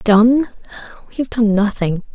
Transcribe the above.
Done? We've done nothing.